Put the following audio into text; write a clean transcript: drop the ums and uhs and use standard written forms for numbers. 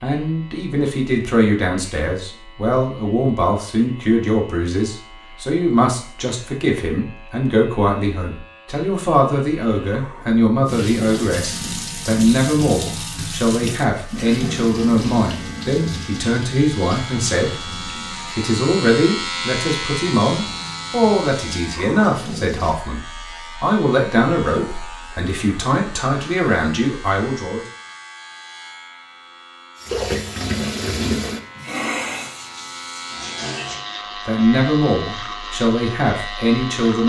And even if he did throw you downstairs, well, a warm bath soon cured your bruises, so you must just forgive him and go quietly home. Tell your father the ogre and your mother the ogress that nevermore shall they have any children of mine. Then he turned to his wife and said, "It is all ready, let us put him on." "Oh, that is easy enough," said Halfman. "I will let down a rope, and if you tie it tightly around you, I will draw it." "That nevermore shall they have any children